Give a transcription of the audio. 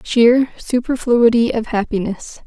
Sheer superfluity of happiness.